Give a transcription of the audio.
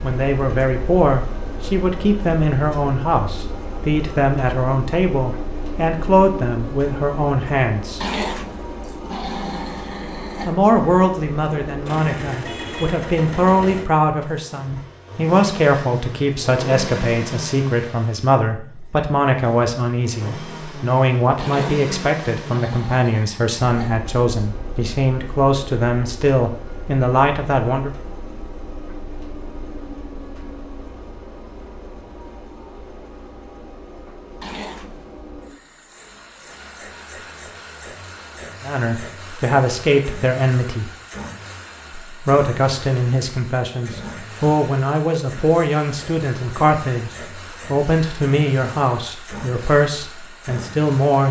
When they were very poor, she would keep them in her own house, feed them at her own table, and clothe them with her own hands. A more worldly mother than Monica would have been thoroughly proud of her son. He was careful to keep such escapades a secret from his mother, but Monica was uneasy, knowing what might be expected from the companions her son had chosen. He seemed close to them still, in the light of that wonderful manner to have escaped their enmity. Wrote Augustine in his Confessions, "Who, when I was a poor young student in Carthage, opened to me your house, your purse, and still more